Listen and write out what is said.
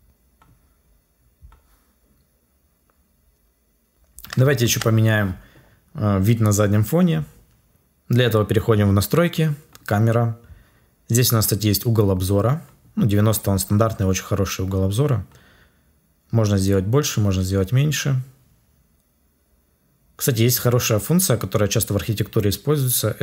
Давайте еще поменяем вид на заднем фоне. Для этого переходим в настройки, камера. Здесь у нас, кстати, есть угол обзора. 90 он стандартный, очень хороший угол обзора. Можно сделать больше, можно сделать меньше. Кстати, есть хорошая функция, которая часто в архитектуре используется.